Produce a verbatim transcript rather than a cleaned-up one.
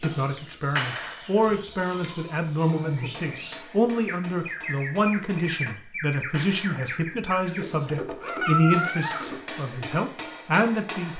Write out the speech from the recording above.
hypnotic experiments, or experiments with abnormal mental states, only under the one condition that a physician has hypnotized the subject in the interests of his health, and that the